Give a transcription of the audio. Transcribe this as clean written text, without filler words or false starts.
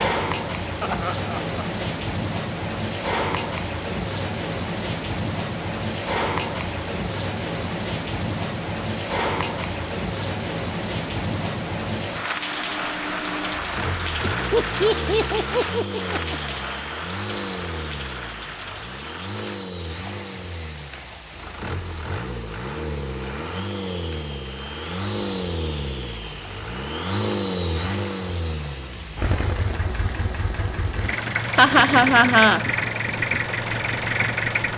Ha ha ha ha ha.